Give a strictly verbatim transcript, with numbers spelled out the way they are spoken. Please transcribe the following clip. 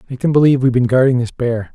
Make them believe we've been guarding this bear.